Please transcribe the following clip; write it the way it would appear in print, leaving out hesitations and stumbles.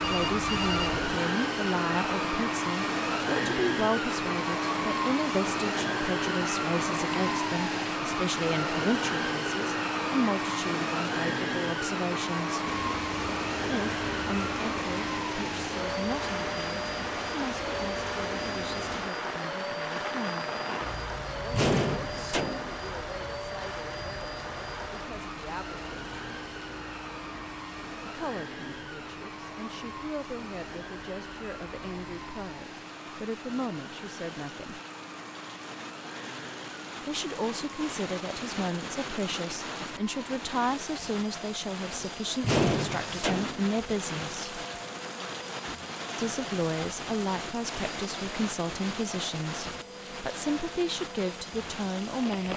Lady Selina again, the liar or the pencil, ought to be well persuaded that any vestige of prejudice raises against them, especially in provincial cases, a multitude of unfavourable observations. If, on the contrary, the purchaser is not in credit, he must be asked whether he wishes to have the bundle carried home. "Well, sir, it seems to be a way to save a little, sir, because of the application." The colour came to her cheeks, and she threw up her head with a gesture of angry pride, but at the moment she said nothing. They should also consider that his moments are precious, and should retire so soon as they shall have sufficiently instructed him in their business. Practices of lawyers are likewise practised with consulting physicians, but sympathy should give to the tone or manner